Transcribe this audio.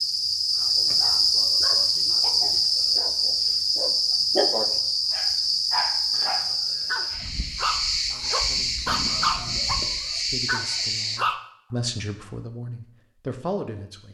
Messenger before the morning. They're followed in its wake.